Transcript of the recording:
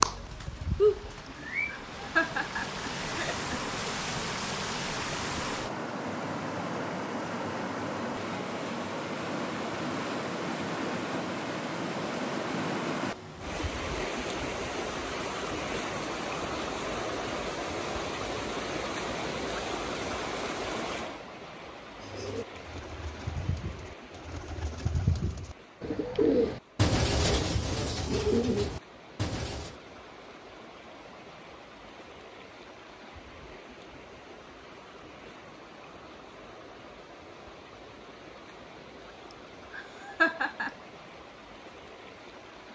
(no speech)